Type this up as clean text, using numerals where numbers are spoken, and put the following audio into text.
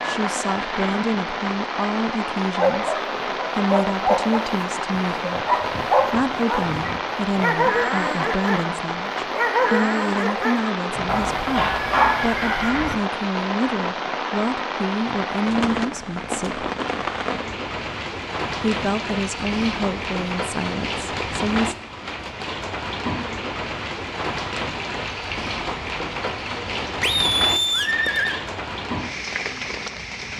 She sought Brandon upon all occasions, and made opportunities to meet him, not openly, at any rate, not with Brandon's knowledge, nor with any connivance on his part, but apparently caring little what he or anyone else might see. He felt that his own hope lay in silence, so he